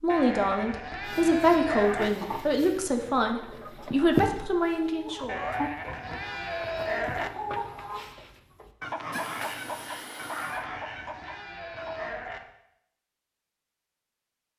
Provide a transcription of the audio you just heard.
Molly, darling, there's a very cold wind, though it looks so fine. You had better put on my Indian shawl.